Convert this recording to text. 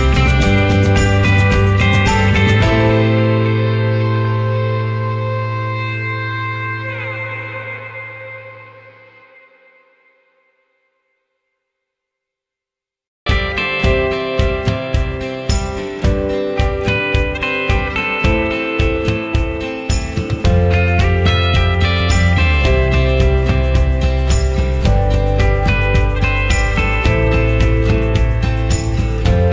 (no speech)